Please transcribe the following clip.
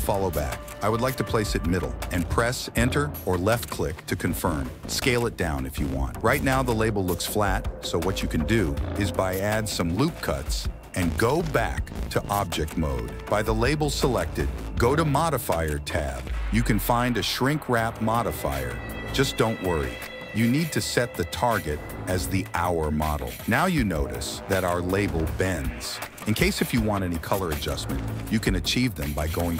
Follow back. I would like to place it middle and press Enter or left click to confirm. Scale it down if you want. Right now the label looks flat, so what you can do is add some loop cuts and go back to object mode. By the label selected, go to Modifier tab. You can find a shrink wrap modifier. Just don't worry. You need to set the target as the hour model. Now you notice that our label bends. In case if you want any color adjustment, you can achieve them by going